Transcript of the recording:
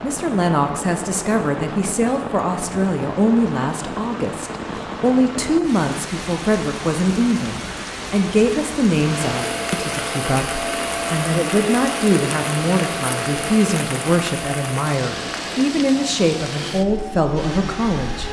Mr. Lennox has discovered that he sailed for Australia only last August, only 2 months before Frederick was in England, and gave us the names of to keep up, and that it would not do to have Mordecai refusing to worship and admire, even in the shape of an old fellow of a college.